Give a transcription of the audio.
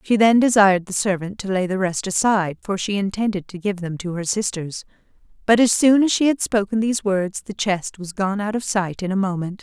She then desired the servant to lay the rest aside, for she intended to give them to her sisters. But as soon as she had spoken these words, the chest was gone out of sight in a moment.